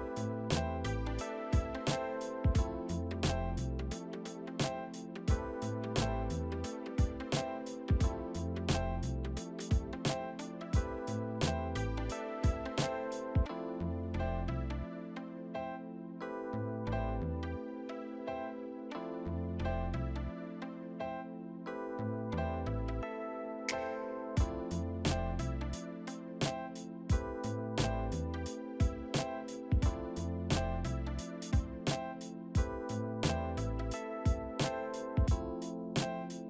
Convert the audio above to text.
(no speech)